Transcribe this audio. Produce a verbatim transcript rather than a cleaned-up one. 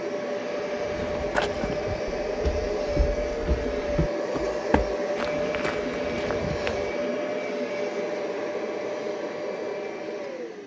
(no speech)